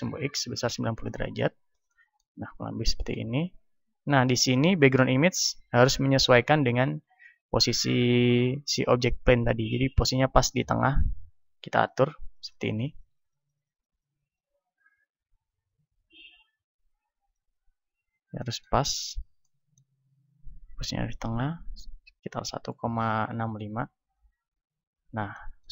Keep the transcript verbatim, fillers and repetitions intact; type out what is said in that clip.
ketemu X sebesar sembilan puluh derajat. Nah, kurang lebih seperti ini. Nah, di sini background image harus menyesuaikan dengan posisi si object plane tadi. Jadi posisinya pas di tengah. Kita atur seperti ini. Harus pas. Posisinya di tengah. Sekitar satu koma enam lima. Nah,